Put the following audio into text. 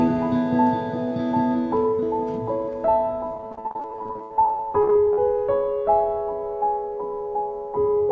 (no speech)